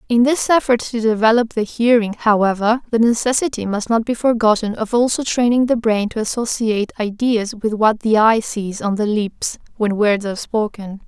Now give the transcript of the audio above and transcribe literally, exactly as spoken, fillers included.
In this effort to develop the hearing, however, the necessity must not be forgotten of also training the brain to associate ideas with what the eye sees on the lips when words are spoken.